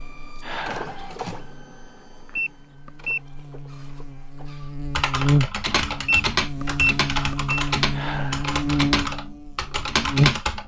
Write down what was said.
(no speech)